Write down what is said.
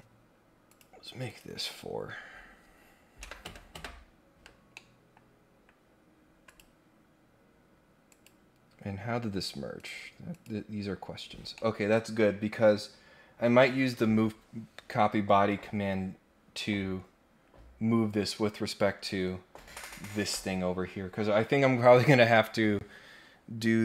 Let's make this 4. And how did this merge? These are questions. Okay, that's good because I might use the move copy body command to move this with respect to this thing over here, because I think I'm probably going to have to do